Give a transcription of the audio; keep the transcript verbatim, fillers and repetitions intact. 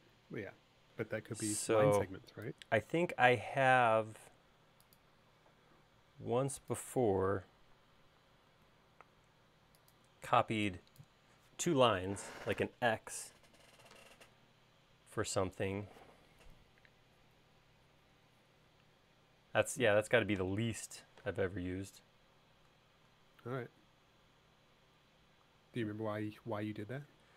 Yeah, but that could be so line segments, right? I think I have once before copied two lines, like an X for something. That's, yeah, that's got to be the least I've ever used. All right. Do you remember why why you did that?